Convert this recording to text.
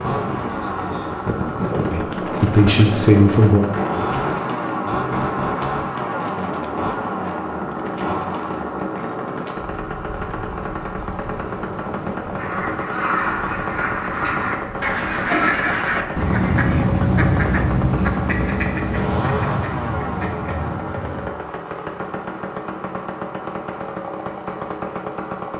They should same for both.